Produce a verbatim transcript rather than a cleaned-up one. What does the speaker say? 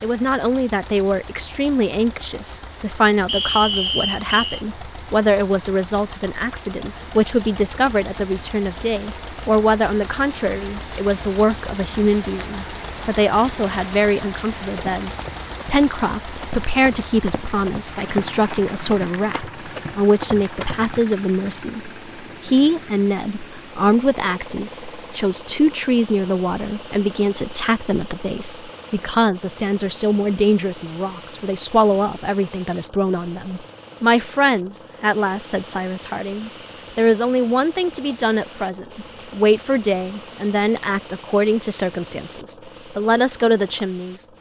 It was not only that they were extremely anxious to find out the cause of what had happened, whether it was the result of an accident, which would be discovered at the return of day, or whether, on the contrary, it was the work of a human being, but they also had very uncomfortable beds. Pencroft prepared to keep his promise by constructing a sort of raft on which to make the passage of the Mercy. He and Ned, armed with axes, chose two trees near the water and began to attack them at the base, because the sands are still more dangerous than rocks, for they swallow up everything that is thrown on them. "My friends," at last said Cyrus Harding, "there is only one thing to be done at present. Wait for day, and then act according to circumstances. But let us go to the Chimneys."